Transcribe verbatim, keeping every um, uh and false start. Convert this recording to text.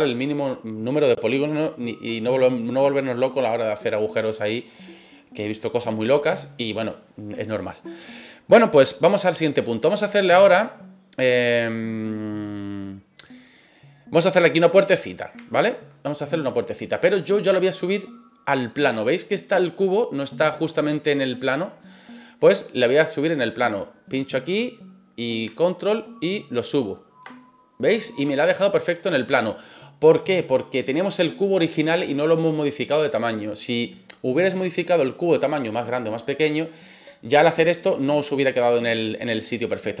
el mínimo número de polígonos y no, no volvernos locos a la hora de hacer agujeros ahí, que he visto cosas muy locas y bueno, es normal. Bueno, pues vamos al siguiente punto. Vamos a hacerle ahora... Eh, vamos a hacerle aquí una puertecita, ¿vale? Vamos a hacerle una puertecita, pero yo ya lo voy a subir al plano. ¿Veis que está el cubo? No está justamente en el plano. Pues le voy a subir en el plano. Pincho aquí y control y lo subo. ¿Veis? Y me lo ha dejado perfecto en el plano. ¿Por qué? Porque teníamos el cubo original y no lo hemos modificado de tamaño. Si hubieras modificado el cubo de tamaño más grande o más pequeño, ya al hacer esto no os hubiera quedado en el, en el sitio perfecto.